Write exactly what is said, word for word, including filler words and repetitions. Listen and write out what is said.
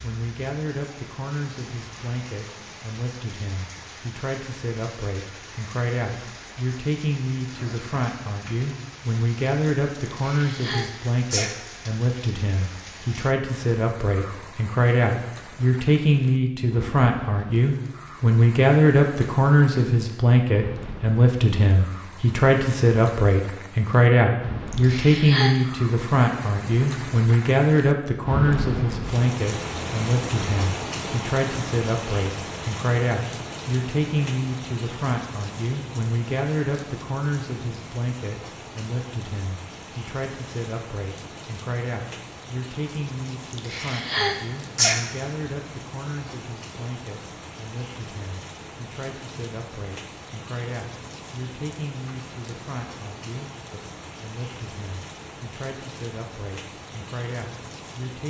When they gathered up the corners of his blanket and lifted him, he tried to sit upright, and cried out, "You're taking me to the front, aren't you?" When we gathered up the corners of his blanket and lifted him, he tried to sit upright, and cried out, "You're taking me to the front, aren't you?" When we gathered up the corners of his blanket and lifted him, he tried to sit upright, and cried out, "You're taking me to the front, aren't you?" When we gathered up the corners of his blanket and lifted him, he tried to sit upright, and cried out, "You're taking me to the front, aren't you?" When we gathered up the corners of his blanket and lifted him, he tried to sit upright, and cried out, "You're taking me to the front, aren't you?" When we gathered up the corners of his blanket and lifted him, he tried to sit upright, and cried out, "You're taking me to the front, aren't you?" And lifted him, he tried to sit upright, and cried out, "You're taking